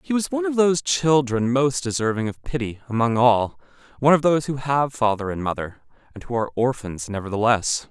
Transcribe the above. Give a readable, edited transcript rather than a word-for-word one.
He was one of those children most deserving of pity among all, one of those who have father and mother, and who are orphans nevertheless.